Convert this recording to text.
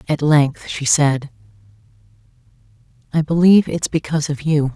At length she said, "I believe it's because of you."